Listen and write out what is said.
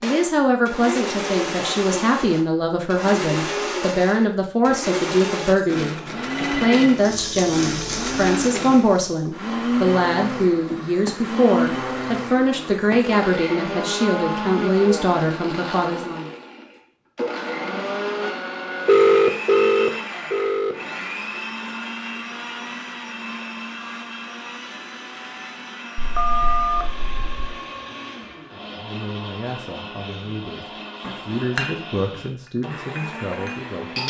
It is, however, pleasant to think that she was happy in the love of her husband, the Baron of the Forest of the Duke of Burgundy, a plain Dutch gentleman, Francis von Borselen, the lad who, years before, had furnished the grey gabardine that had shielded Count William's daughter from her father's army. I've been readers of his books and students of his travels would like to